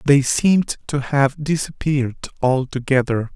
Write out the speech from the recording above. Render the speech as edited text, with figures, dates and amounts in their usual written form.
They seemed to have disappeared altogether.